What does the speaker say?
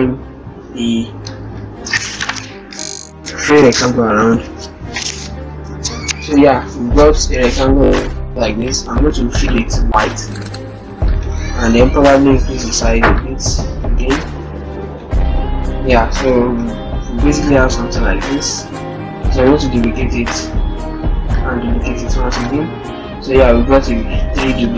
the rectangle around. So yeah, we've got a rectangle like this. I'm going to fill it white and then probably increase the size a bit again. Yeah, so we basically have something like this. So I'm going to duplicate it and duplicate it once again. So yeah, we've got a 3 duplicate.